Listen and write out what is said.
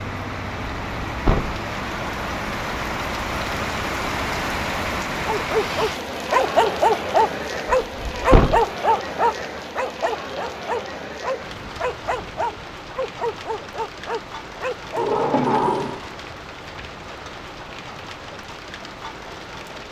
(no speech)